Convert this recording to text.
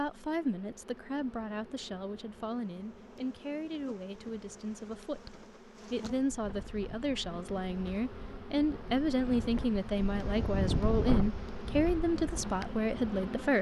About 5 minutes, the crab brought out the shell which had fallen in and carried it away to a distance of a foot. It then saw the 3 other shells lying near, and, evidently thinking that they might likewise roll in, carried them to the spot where it had laid the first.